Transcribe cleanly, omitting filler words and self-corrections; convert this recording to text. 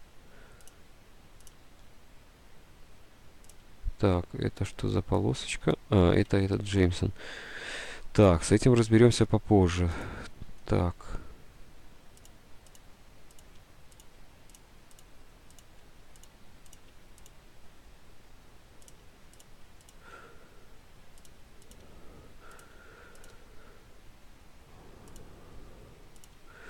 Так, это что за полосочка? А, это этот Джеймсон. Так, с этим разберемся попозже. Так.